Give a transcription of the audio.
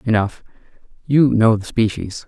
enough, you know the species.